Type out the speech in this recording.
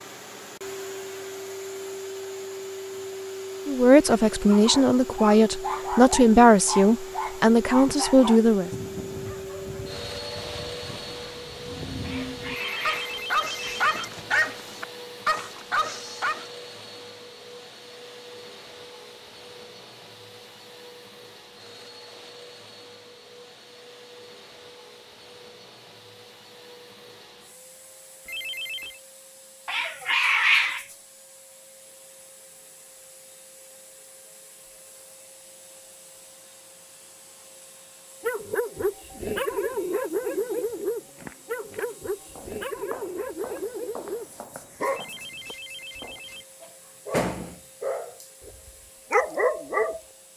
Words of explanation on the quiet, not to embarrass you, and the Countess will do the rest.